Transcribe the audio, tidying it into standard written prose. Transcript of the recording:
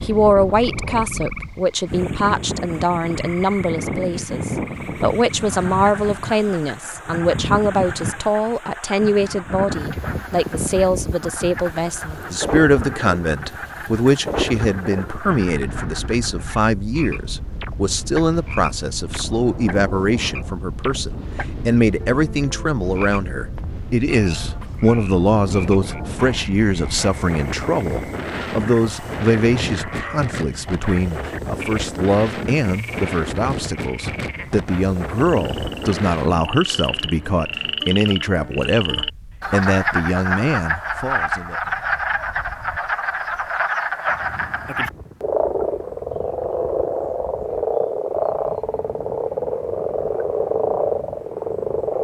He wore a white cassock which had been patched and darned in numberless places, but which was a marvel of cleanliness, and which hung about his tall, attenuated body like the sails of a disabled vessel. The spirit of the convent, with which she had been permeated for the space of 5 years, was still in the process of slow evaporation from her person, and made everything tremble around her. It is one of the laws of those fresh years of suffering and trouble, of those vivacious conflicts between a first love and the first obstacles, that the young girl does not allow herself to be caught in any trap whatever, and that the young man falls in the...